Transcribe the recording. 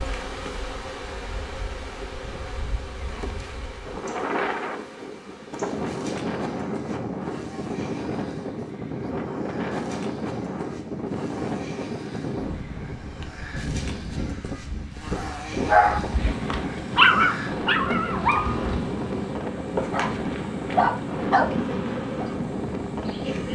(no speech)